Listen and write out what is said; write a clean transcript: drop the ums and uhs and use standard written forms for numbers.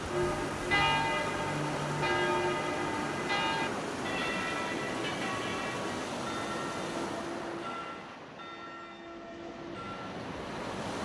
(no speech)